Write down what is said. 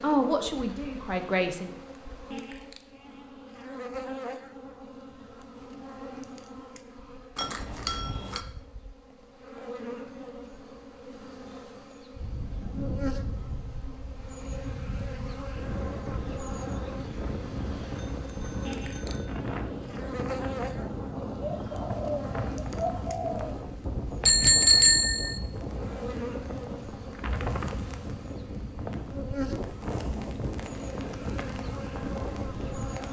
Oh, what shall we do? Cried Grace.